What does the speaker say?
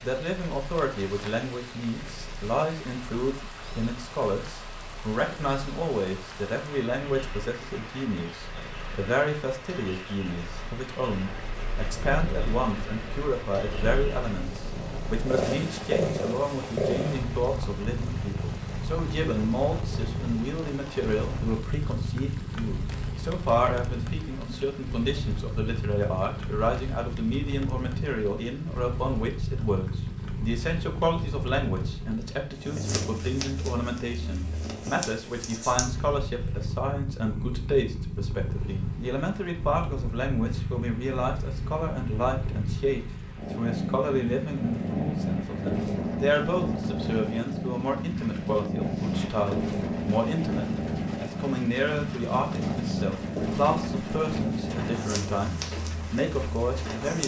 That living authority which language needs lies in truth in its scholars, who recognizing always that every language possesses a genius, a very fastidious genius, of its own, expand at once and purify its very elements, which must needs change along with the changing thoughts of living people. So Gibbon moulds his unwieldy material to a preconceived view. So far I have been speaking on certain conditions of the literary art arising out of the medium or material in or upon which it works. The essential qualities of language and its aptitudes for contingent ornamentation, matters which define scholarship as science and good taste, respectively. The elementary particles of language will be realized as colour and light and shape through his scholarly living in the full sense of them. They are both subservient to a more intimate quality of good style, more intimate, as coming nearer to the artist himself. Classes of persons, at different times, make of course a very